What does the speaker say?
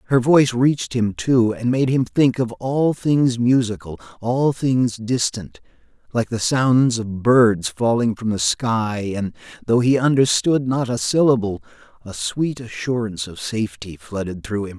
Her voice reached him, too, and made him think of all things musical, all things distant, like the sounds of birds falling from the sky, and, though he understood not a syllable, a sweet assurance of safety flooded through him.